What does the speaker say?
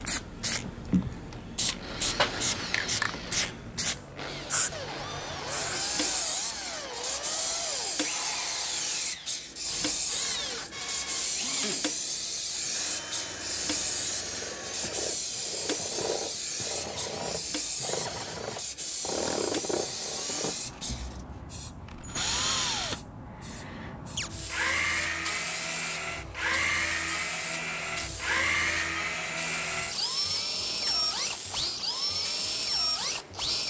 (no speech)